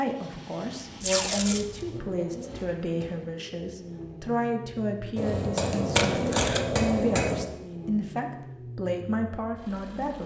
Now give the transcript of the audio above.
I, of course, was only too pleased to obey her wishes, tried to appear disconcerted and embarrassed, in fact, played my part not badly.